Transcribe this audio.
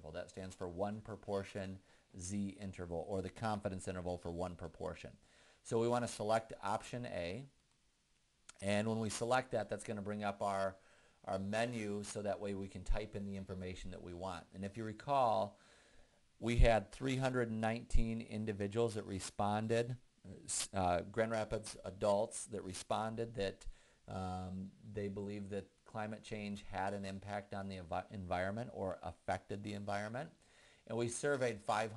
Well, that stands for one proportion z interval, or the confidence interval for one proportion. So we want to select option A, and when we select that, that's going to bring up our menu so that way we can type in the information that we want. And if you recall, we had 319 individuals that responded, Grand Rapids adults that responded that they believe that climate change had an impact on the environment or affected the environment. And we surveyed 500